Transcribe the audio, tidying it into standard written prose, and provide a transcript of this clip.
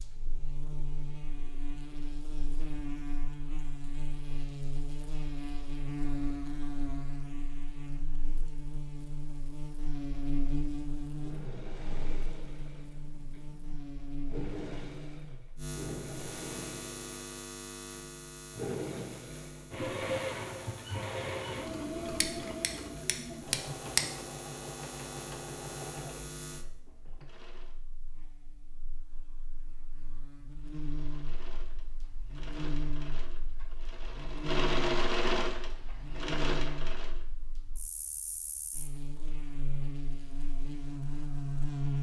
(no speech)